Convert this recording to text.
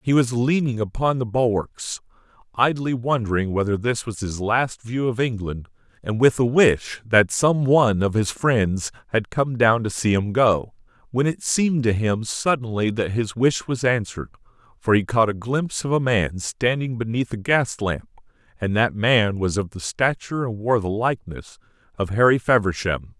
He was leaning upon the bulwarks, idly wondering whether this was his last view of England, and with a wish that some one of his friends had come down to see him go, when it seemed to him suddenly that his wish was answered, for he caught a glimpse of a man standing beneath a gas lamp, and that man was of the stature and wore the likeness of Harry Feversham.